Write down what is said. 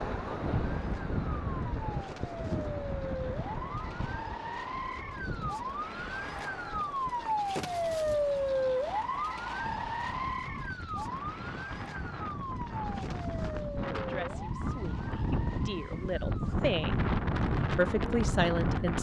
Dress you sweetly, dear little thing. Perfectly silent and